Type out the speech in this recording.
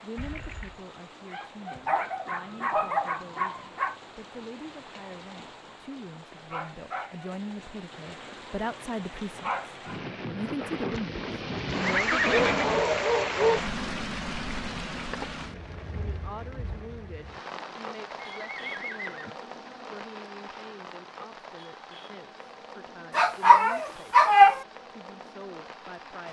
Women of the people are here teaming, lying in quarters of their waiting. But for ladies of higher rank, 2 rooms have been built, adjoining the portico, but outside the precincts. You can see the windows. When an otter is wounded, he makes directly to land, where he maintains an obstinate defense for time in the newspaper, to be sold by private.